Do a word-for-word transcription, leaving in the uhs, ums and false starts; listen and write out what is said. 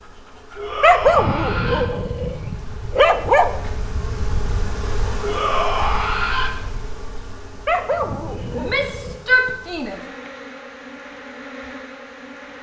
(no speech)